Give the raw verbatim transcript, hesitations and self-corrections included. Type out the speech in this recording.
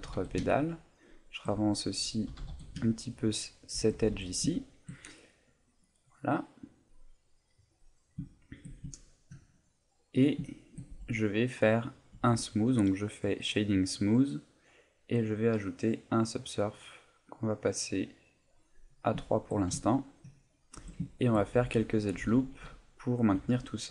Autre pédale. Je ravance aussi un petit peu cet edge ici. Voilà. Et je vais faire un smooth, donc je fais shading smooth et je vais ajouter un subsurf qu'on va passer à trois pour l'instant. Et on va faire quelques edge loops pour maintenir tout ça.